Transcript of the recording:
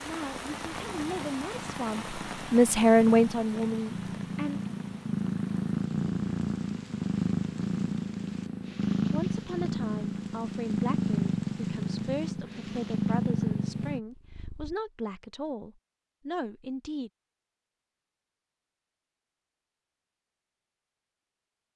Wow, you can come live in my swamp, Miss Heron went on warmly, and once upon a time, our friend Blackbird, who comes first of the feathered brothers in the spring, was not black at all. No, indeed.